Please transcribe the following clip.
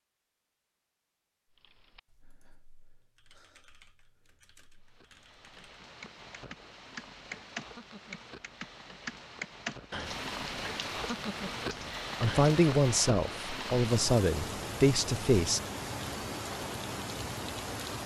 And finding oneself, all of a sudden, face to face